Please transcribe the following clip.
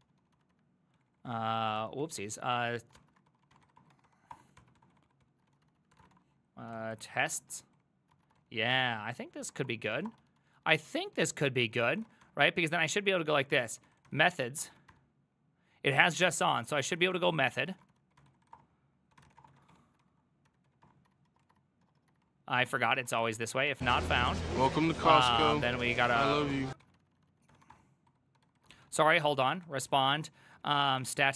Whoopsies. Tests. Yeah, I think this could be good. Right? Because then I should be able to go like this. Methods. It has just on, so I should be able to go method. I forgot it's always this way. If not found. Welcome to Costco. Then we gotta. I love you. Sorry, hold on. Respond. Stats.